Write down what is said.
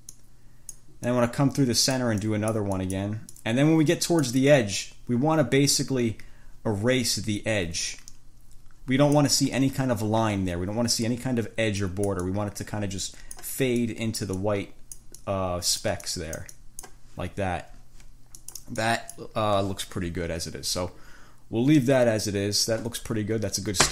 Then I want to come through the center and do another one again. And then when we get towards the edge, we want to basically erase the edge. We don't want to see any kind of line there. We don't want to see any kind of edge or border. We want it to kind of just fade into the white specks there, like that. That looks pretty good as it is. So we'll leave that as it is. That looks pretty good. That's a good start.